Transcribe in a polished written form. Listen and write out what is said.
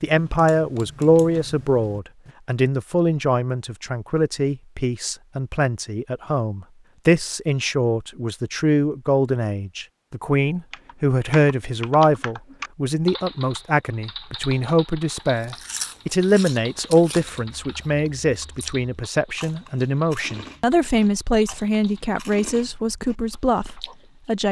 the empire was glorious abroad, and in the full enjoyment of tranquillity, peace, and plenty at home. This, in short, was the true golden age. The Queen, who had heard of his arrival, was in the utmost agony, between hope and despair. It eliminates all difference which may exist between a perception and an emotion. Another famous place for handicap races was Cooper's Bluff, a